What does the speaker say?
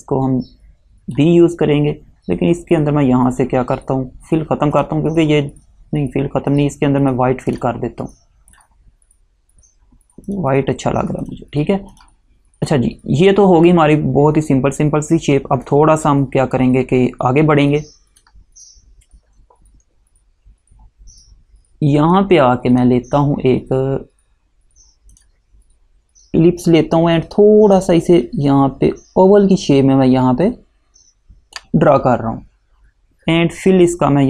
को हम भी यूज़ करेंगे, लेकिन इसके अंदर मैं यहाँ से क्या करता हूँ, फिल ख़त्म करता हूँ, क्योंकि ये नहीं फिल ख़त्म नहीं, इसके अंदर मैं वाइट फिल कर देता हूँ, वाइट अच्छा लग रहा है मुझे, ठीक है। अच्छा जी, ये तो होगी हमारी बहुत ही सिंपल सी शेप। अब थोड़ा सा हम क्या करेंगे कि आगे बढ़ेंगे, यहाँ पे आके मैं लेता हूँ एक इलिप्स लेता हूँ एंड थोड़ा सा इसे यहाँ पे ओवल की शेप में मैं यहाँ पे ड्रा कर रहा हूँ एंड फिल इसका मैं